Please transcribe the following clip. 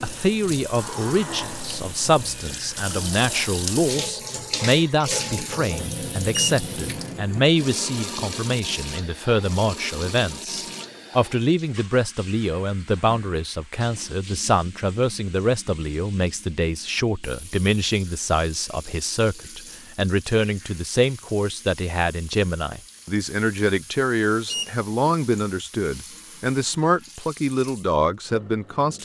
A theory of origins, of substance and of natural laws may thus be framed and accepted and may receive confirmation in the further march of events. After leaving the breast of Leo and the boundaries of Cancer, the Sun traversing the rest of Leo makes the days shorter, diminishing the size of his circuit, and returning to the same course that he had in Gemini. These energetic terriers have long been understood, and the smart, plucky little dogs have been constantly